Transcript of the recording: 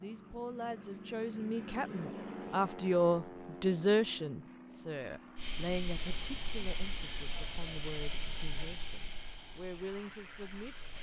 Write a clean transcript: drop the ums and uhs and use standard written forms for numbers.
These poor lads have chosen me captain, after your desertion, sir, laying a particular emphasis upon the word desertion. We're willing to submit